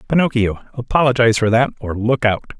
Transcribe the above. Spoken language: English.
Pinocchio, apologize for that or look out.